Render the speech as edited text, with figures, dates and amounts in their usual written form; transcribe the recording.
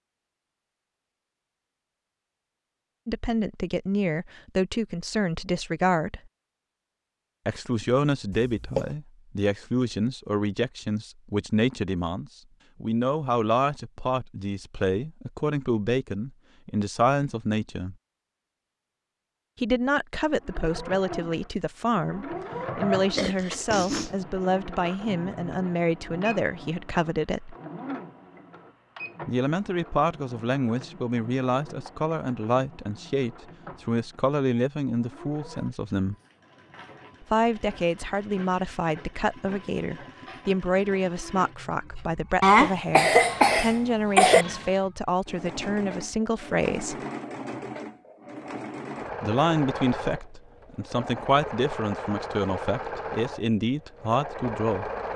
Dependent to get near, though too concerned to disregard. Exclusiones debitae, the exclusions or rejections which nature demands. We know how large a part these play, according to Bacon, in the science of nature. He did not covet the post relatively to the farm. In relation to herself, as beloved by him and unmarried to another, he had coveted it. The elementary particles of language will be realized as color and light and shade through his scholarly living in the full sense of them. 5 decades hardly modified the cut of a gaiter, the embroidery of a smock frock by the breadth of a hair. 10 generations failed to alter the turn of a single phrase. The line between fact and something quite different from external fact is, indeed, hard to draw.